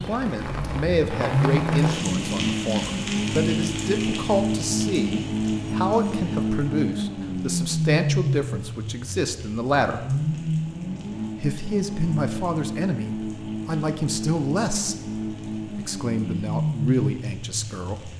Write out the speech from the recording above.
Climate may have had great influence on the former, but it is difficult to see how it can have produced the substantial difference which exists in the latter. If he has been my father's enemy, I like him still less, exclaimed the now really anxious girl.